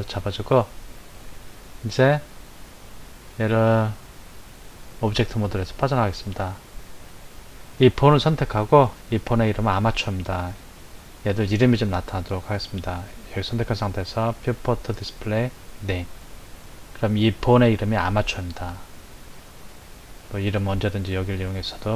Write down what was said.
잡아주고 이제 얘를 오브젝트 모드에서 빠져나가겠습니다. 이 폰을 선택하고 이 폰의 이름은 아마추어입니다. 얘도 이름이 좀 나타나도록 하겠습니다. 여기 선택한 상태에서 뷰포트 디스플레이 네임. 그럼 이 폰의 이름이 아마추어입니다. 뭐 이름 언제든지 여기를 이용해서도